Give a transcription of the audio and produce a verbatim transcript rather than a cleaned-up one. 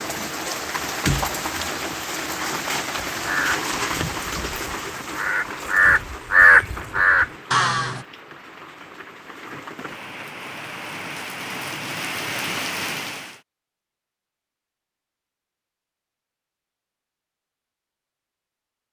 (no speech)